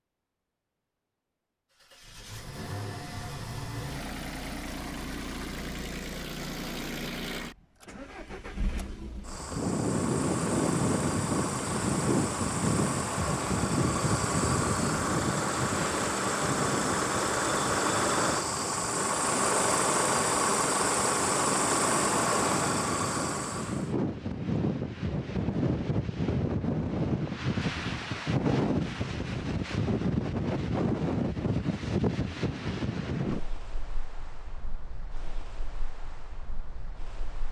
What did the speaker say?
(no speech)